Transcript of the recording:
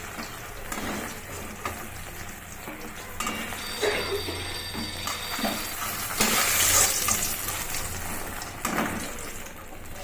(no speech)